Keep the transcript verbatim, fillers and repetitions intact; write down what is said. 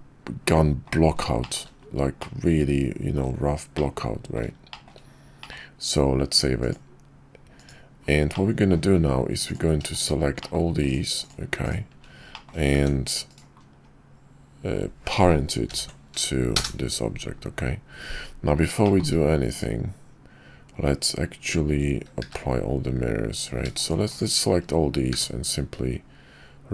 gun blockout, like really, you know, rough blockout, right? So let's save it. And what we're going to do now is we're going to select all these, okay, and uh, parent it to this object, okay? Now before we do anything, let's actually apply all the mirrors, right? So let's, let's select all these and simply